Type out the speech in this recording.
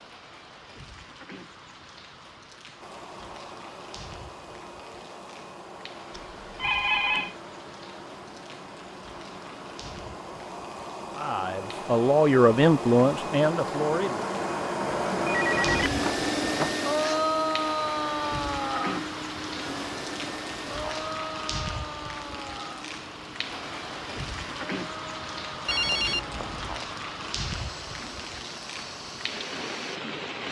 A lawyer of influence and a Floridian.